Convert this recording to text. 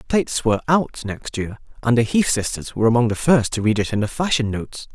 Plates were out next year, and the Heath sisters were among the first to read it in the fashion notes.